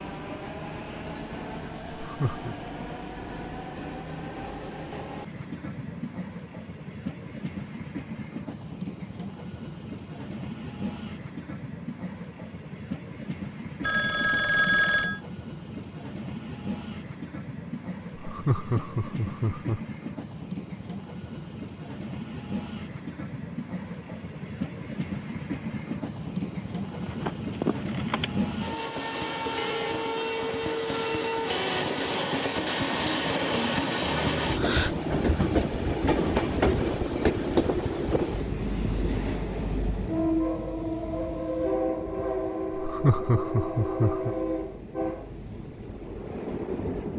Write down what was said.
(no speech)